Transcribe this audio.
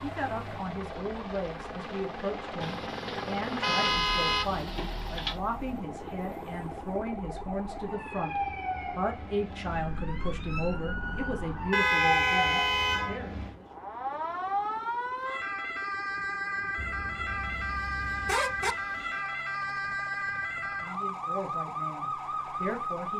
He got up on his old legs as we approached him and tried to show fight by dropping his head and throwing his horns to the front. But a child could have pushed him over. It was a beautiful little thing. Very or white man. Therefore, he